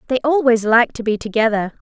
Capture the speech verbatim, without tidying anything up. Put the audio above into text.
They always like to be together.